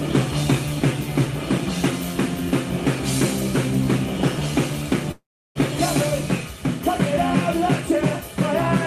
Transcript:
(no speech)